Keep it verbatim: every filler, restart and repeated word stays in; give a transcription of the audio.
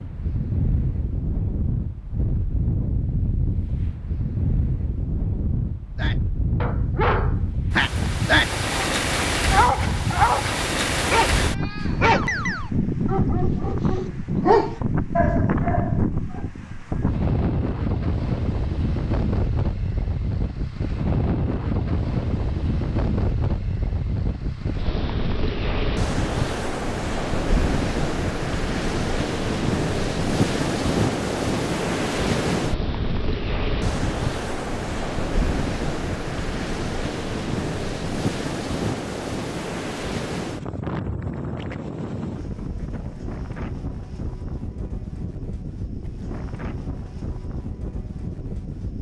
(no speech)